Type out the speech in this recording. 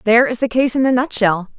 There is the case in a nutshell.